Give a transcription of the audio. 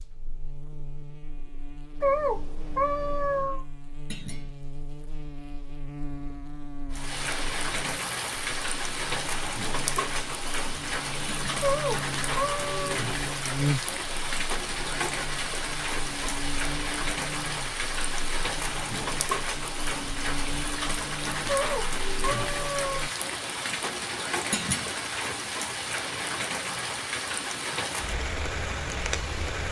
(no speech)